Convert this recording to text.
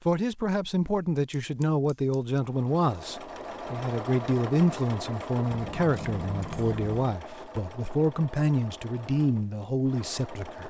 For it is perhaps important that you should know what the old gentleman was. He had a great deal of influence in forming the character of my poor dear wife, brought with 4 companions to redeem the Holy Sepulchre.